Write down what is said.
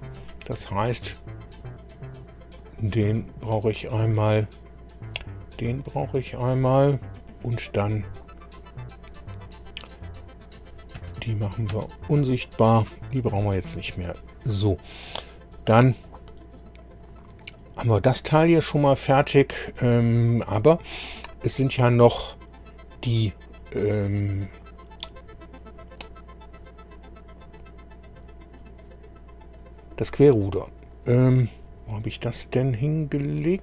Das heißt, den brauche ich einmal, und dann die machen wir unsichtbar. Die brauchen wir jetzt nicht mehr. So, dann haben wir das Teil hier schon mal fertig. Aber es sind ja noch die das Querruder. Wo habe ich das denn hingelegt?